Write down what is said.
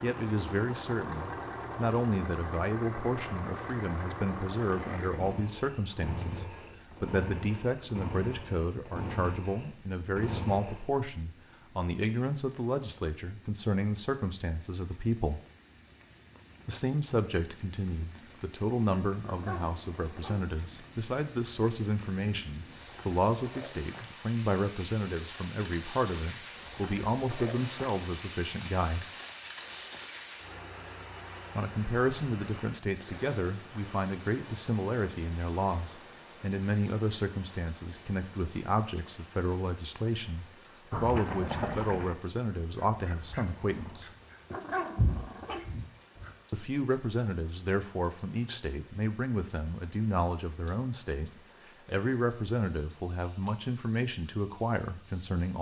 Yet it is very certain, not only that a valuable portion of freedom has been preserved under all these circumstances, but that the defects in the British Code are chargeable in a very small proportion on the ignorance of the legislature concerning the circumstances of the people. The same subject continued. The total number of the House of Representatives. Besides this source of information, the laws of the state, framed by representatives from every part of it, will be almost of themselves a sufficient guide. On a comparison of the different states together, we find a great dissimilarity in their laws, and in many other circumstances connected with the objects of federal legislation, with all of which the federal representatives ought to have some acquaintance. A few representatives, therefore, from each state may bring with them a due knowledge of their own state. Every representative will have much information to acquire concerning